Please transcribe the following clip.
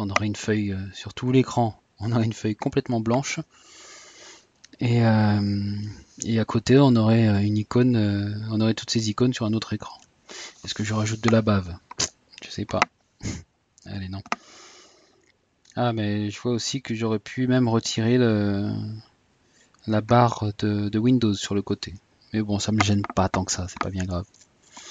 On aurait une feuille sur tout l'écran, on aurait une feuille complètement blanche. Et à côté, on aurait une icône, on aurait toutes ces icônes sur un autre écran. Est-ce que je rajoute de la bave? Je sais pas. Allez, non. Ah, mais je vois aussi que j'aurais pu même retirer la barre de Windows sur le côté. Mais bon, ça me gêne pas tant que ça, c'est pas bien grave.